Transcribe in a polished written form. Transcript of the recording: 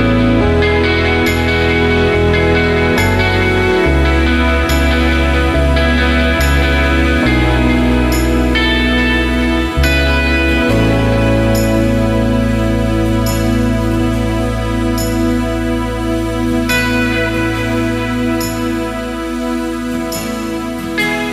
(no speech)